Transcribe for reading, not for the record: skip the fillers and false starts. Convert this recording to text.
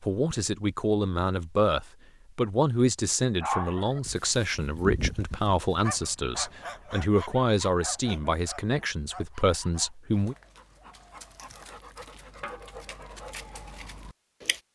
For what is it we call a man of birth, but one who is descended from a long succession of rich and powerful ancestors, and who acquires our esteem by his connections with persons whom we...